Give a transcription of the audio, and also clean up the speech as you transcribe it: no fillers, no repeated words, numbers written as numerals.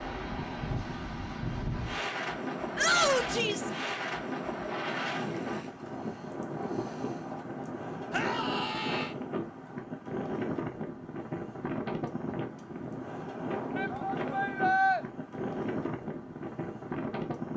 Oh, jeez!